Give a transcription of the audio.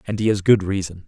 And he has good reason.